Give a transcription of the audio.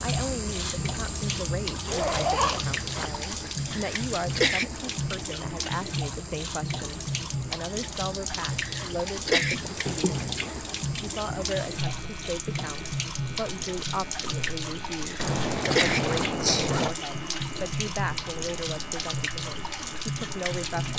I only mean that we can't seem to rate your friendship with accountant Riley, and that you are the 17th person that has asked me the same question. Another stalwart pack, loaded like the preceding. She saw other attempt to save the Count, saw equally obstinately refused, felt a break come his forehead, but drew back when waiter was presented to him. He took no rebuff